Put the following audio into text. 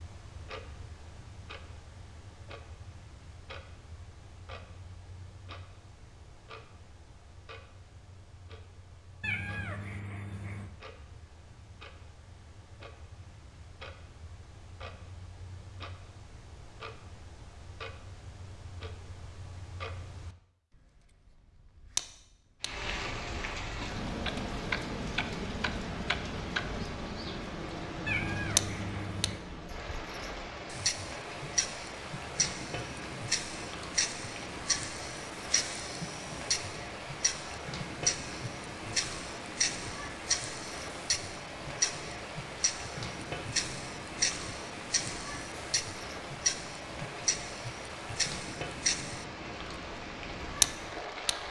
(no speech)